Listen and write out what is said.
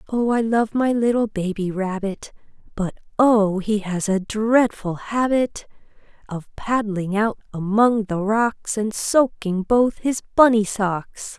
Oh, I love my little baby rabbit, but oh, he has a dreadful habit of paddling out among the rocks and soaking both his bunny socks.